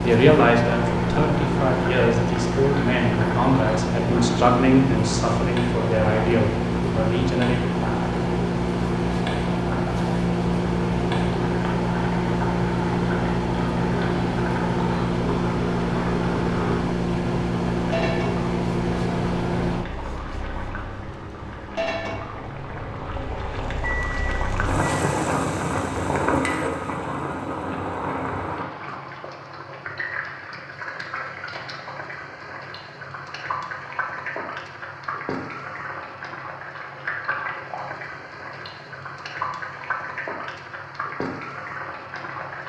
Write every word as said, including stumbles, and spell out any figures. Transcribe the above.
They realized that for thirty-five years, these old men in the combats had been struggling and suffering for their ideal, a regenerated planet.